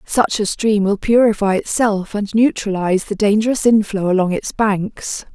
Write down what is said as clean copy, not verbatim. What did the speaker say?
Such a stream will purify itself and neutralize the dangerous inflow along its banks.